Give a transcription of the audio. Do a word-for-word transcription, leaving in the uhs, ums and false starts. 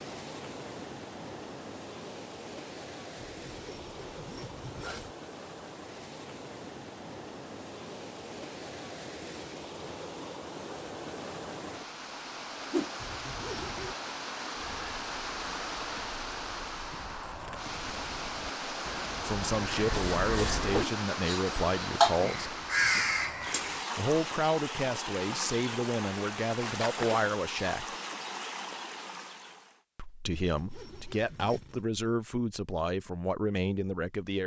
From some ship or wireless station that may reply to your calls. The whole crowd of castaways, save the women, were gathered about the wireless shack. To him, to get out the reserve food supply from what remained in the wreck of the